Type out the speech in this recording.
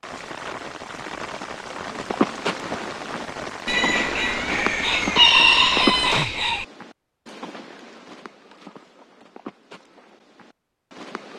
(no speech)